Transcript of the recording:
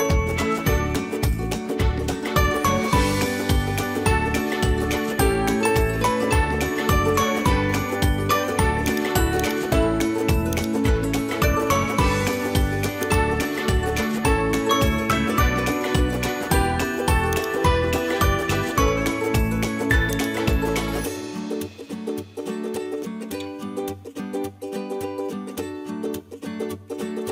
(no speech)